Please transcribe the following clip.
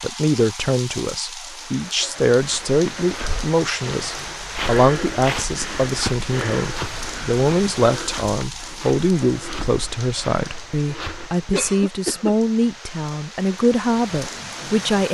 but neither turned to us. Each stared straightly motionless along the axis of the sinking cone, the woman's left arm holding Ruth close to her side. I perceived a small neat town and a good harbour, which I